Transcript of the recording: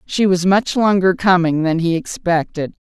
She was much longer coming than he expected.